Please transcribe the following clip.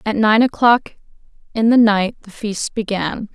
At 9 o'clock in the night, the feast began.